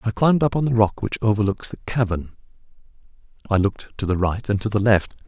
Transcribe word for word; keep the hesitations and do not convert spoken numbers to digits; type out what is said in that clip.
I climbed up on the rock which overlooks the cavern. I looked to the right and to the left,